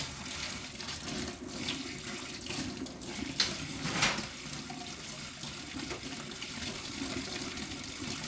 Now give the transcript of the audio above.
(no speech)